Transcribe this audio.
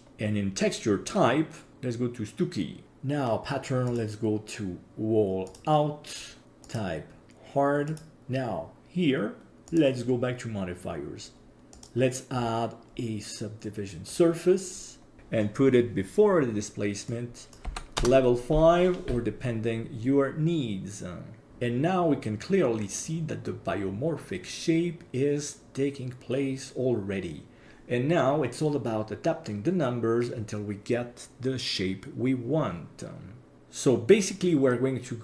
And in texture type, let's go to Stuki. Now pattern, let's go to wall out, type hard. Now here, let's go back to modifiers. Let's add a subdivision surface and put it before the displacement, level 5 or depending your needs. And now we can clearly see that the biomorphic shape is taking place already. And now it's all about adapting the numbers until we get the shape we want. So basically we're going to